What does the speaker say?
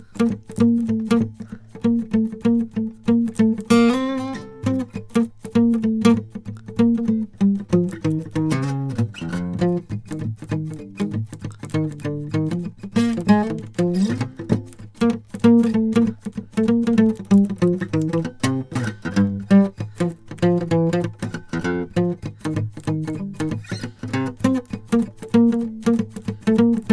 (no speech)